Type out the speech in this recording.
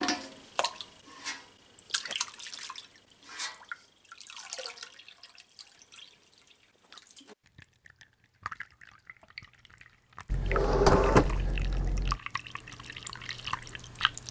(no speech)